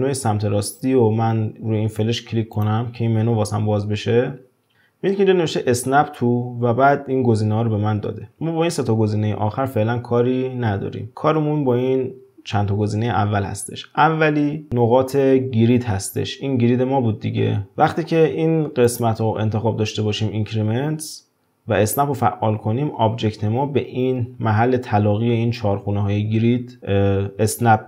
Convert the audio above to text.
منوی سمت راستی و من روی این فلش کلیک کنم که این منو واسم باز بشه، میبینید که اینجا نوشته اسنپ تو و بعد این گزینه‌ها رو به من داده. ما با این 3 تا گزینه آخر فعلا کاری نداریم. کارمون با این چند تا گزینه اول هستش. اولی نقاط گرید هستش. این گرید ما بود دیگه. وقتی که این قسمت رو انتخاب داشته باشیم اینکریمنتس و اسنپ رو فعال کنیم، آبجکت ما به این محل تلاقی این 4 خونه های گرید اسنپ